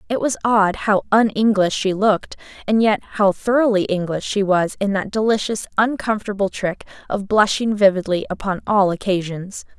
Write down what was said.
It was odd how un-English she looked, and yet how thoroughly English she was in that delicious, uncomfortable trick of blushing vividly upon all occasions.